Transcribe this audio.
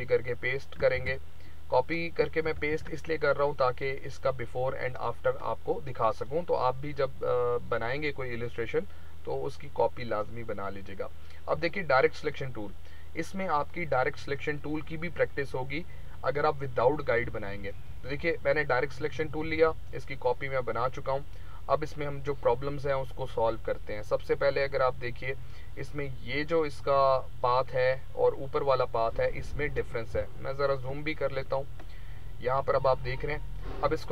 करके पेस्ट करेंगे। कॉपी करके मैं पेस्ट इसलिए कर रहा हूँ ताकि इसका बिफोर एंड आफ्टर आपको दिखा सकूँ। तो आप भी जब बनाएंगे कोई इलस्ट्रेशन तो उसकी कॉपी लाजमी बना लीजिएगा। अब देखिए डायरेक्ट सिलेक्शन टूल, इसमें आपकी डायरेक्ट सिलेक्शन टूल की भी प्रैक्टिस होगी अगर आप विदाउट गाइड बनाएंगे। तो देखिए मैंने डायरेक्ट सिलेक्शन टूल लिया, इसकी कॉपी मैं बना चुका हूँ। अब इसमें हम जो प्रॉब्लम्स हैं उसको सॉल्व करते हैं। सबसे पहले अगर आप देखिए इसमें ये जो इसका पाथ है और ऊपर वाला पाथ है इसमें डिफरेंस है। मैं ज़रा जूम भी कर लेता हूँ यहाँ पर। अब आप देख रहे हैं, अब इसको